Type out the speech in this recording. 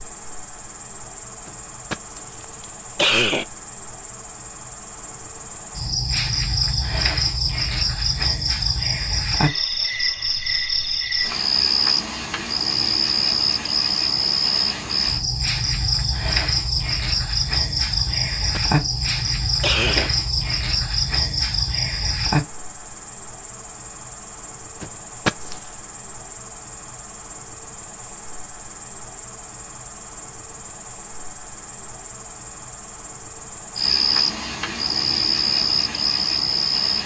(no speech)